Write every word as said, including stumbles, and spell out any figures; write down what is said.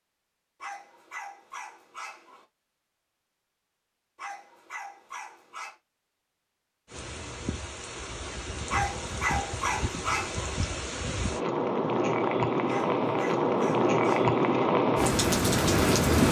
(no speech)